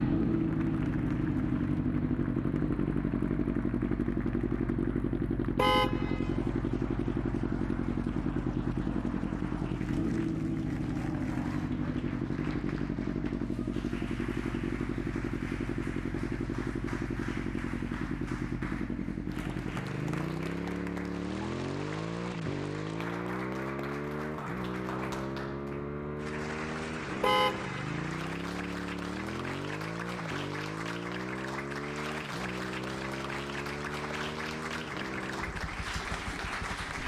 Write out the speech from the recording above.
(no speech)